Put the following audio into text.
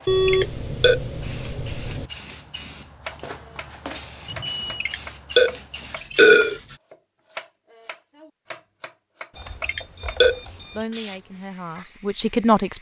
Lonely ache in her heart, which she could not express.